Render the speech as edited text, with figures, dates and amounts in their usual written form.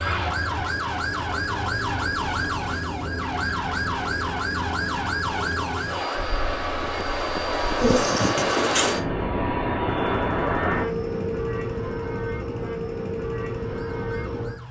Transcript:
(no speech)